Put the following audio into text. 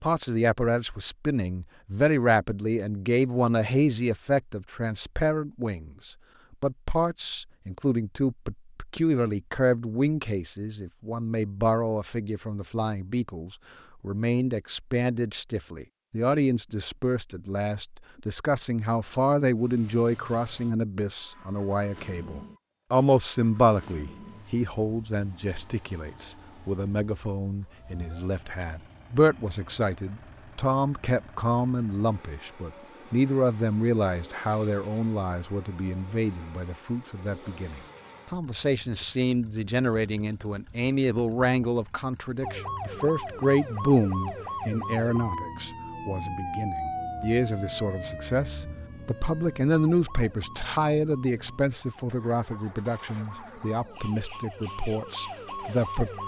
Parts of the apparatus were spinning very rapidly and gave one a hazy effect of transparent wings. But parts, including two peculiarly curved wing cases, if one may borrow a figure from the flying beetles, remained expanded stiffly. The audience dispersed at last, discussing how far they would enjoy crossing an abyss on a wire cable. Almost symbolically, he holds and gesticulates with a megaphone in his left hand. Bert was excited. Tom kept calm and lumpish, but neither of them realized how their own lives were to be invaded by the fruits of that beginning. Conversation seemed degenerating into an amiable wrangle of contradiction. The first great boom in aeronautics was beginning. Years of this sort of success, the public and then the newspapers, tired of the expensive photographic reproductions, the optimistic reports, the